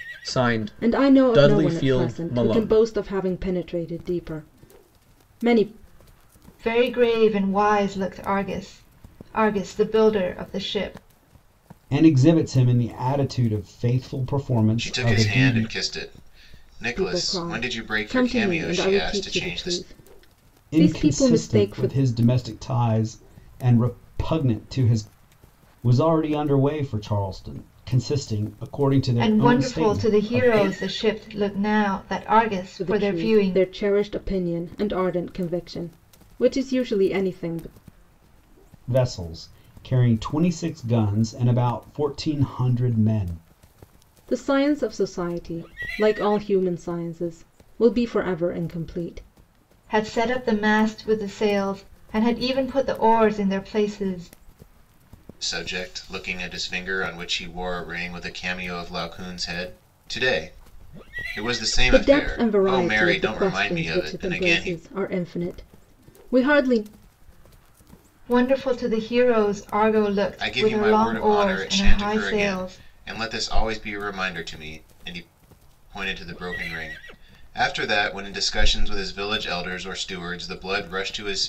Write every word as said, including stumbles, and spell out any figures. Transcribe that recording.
Signed, and I know of Dudley no one Field at present Malone. Who can boast of having penetrated deeper. Many. Very grave and wise looked Argus, Argus the builder of the ship, and exhibits him in the attitude of faithful performance. She took his hand and kissed it. Nicholas, when did you break your cameo? She asked to change this. These people mistake with his domestic ties and repugnant to his was already underway for Charleston, consisting, according to their and own wonderful to the heroes the ship looked now that Argus for their viewing their cherished opinion and ardent conviction, which is usually anything but vessels carrying twenty-six guns and about fourteen hundred men. The science of society, like all human sciences, will be forever incomplete. Had set up the mast with the sails, and had even put the oars in their places. Subject, looking at his finger on which he wore a ring with a cameo of Laocoon's head. Today. It was the same the affair. Depth and variety oh, Mary, of the don't remind me of it. it and again, you... are infinite. We hardly... Wonderful to the heroes Argo looked I give with you her my long word of honor at Chanticleer again, and let this always be a reminder to me, and he pointed to the broken ring. After that, when in discussions with his village elders or stewards, the blood rushed to his